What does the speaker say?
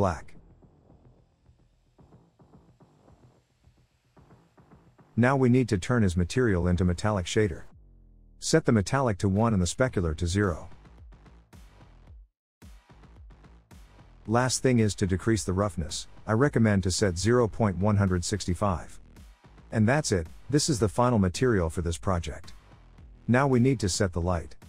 Black. Now we need to turn his material into metallic shader. Set the metallic to 1 and the specular to 0. Last thing is to decrease the roughness. I recommend to set 0.165. And that's it, this is the final material for this project. Now we need to set the light.